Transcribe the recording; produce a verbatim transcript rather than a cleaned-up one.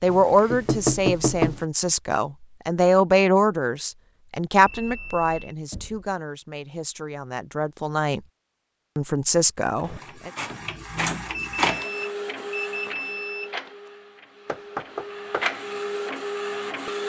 They were ordered to save San Francisco, and they obeyed orders, and Captain MacBride and his two gunners made history on that dreadful night in San Francisco.